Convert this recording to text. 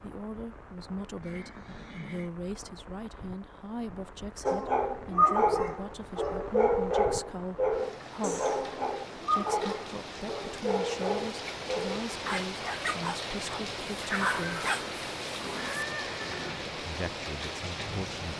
The order was not obeyed, and Hill raised his right hand high above Jack's head and drops the butt of his weapon on Jack's skull, hard. Jack's head dropped back between his shoulders, his eyes closed, and his pistol clicked on the floor. Jack gave it some torturing